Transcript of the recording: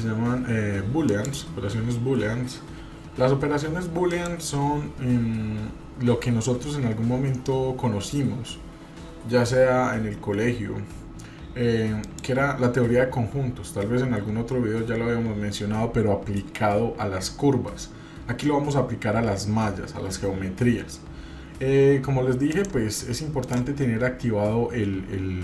Se llaman booleans, operaciones booleans. Las operaciones boolean son lo que nosotros en algún momento conocimos, ya sea en el colegio, que era la teoría de conjuntos. Tal vez en algún otro video ya lo habíamos mencionado, pero aplicado a las curvas. Aquí lo vamos a aplicar a las mallas, a las geometrías. Como les dije, pues es importante tener activado el